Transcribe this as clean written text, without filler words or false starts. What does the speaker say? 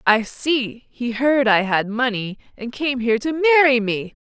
I see he heard I had money and came here to marry me.